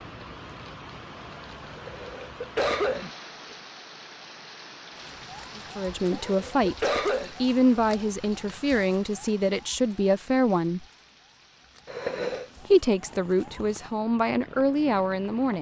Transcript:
Encouragement to a fight, even by his interfering to see that it should be a fair one. He takes the route to his home by an early hour in the morning.